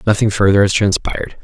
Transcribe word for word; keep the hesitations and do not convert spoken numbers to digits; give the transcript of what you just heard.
Nothing further has transpired.